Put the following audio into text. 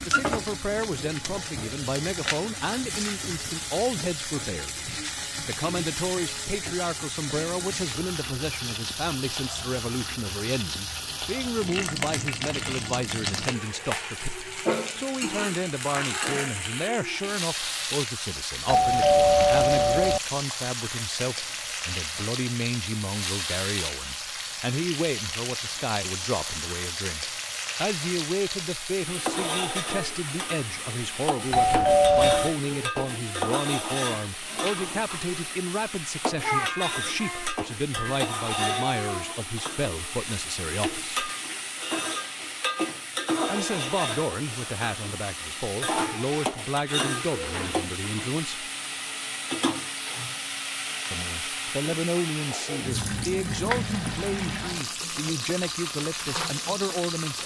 The signal for prayer was then promptly given by megaphone, and in an instant all heads were bared. The commendatory's patriarchal sombrero, which has been in the possession of his family since the revolution of Rienzi, being removed by his medical advisor in attendance, Dr. Pitt. So we turned into Barney's Corners, and there, sure enough, was the citizen, up in the corner, having a great confab with himself and the bloody mangy mongrel Gary Owen, and he waiting for what the sky would drop in the way of drink. As he awaited the fatal signal, he tested the edge of his horrible weapon by honing it upon his brawny forearm, or decapitated in rapid succession a flock of sheep which had been provided by the admirers of his fell but necessary office. And says Bob Doran, with the hat on the back of his pole, the lowest blackguard in Dublin was under the influence. The Lebanonian cedar, the exalted plane tree, the eugenic eucalyptus, and other ornaments